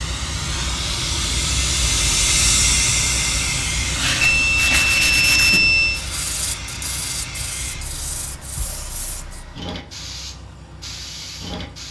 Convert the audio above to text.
(no speech)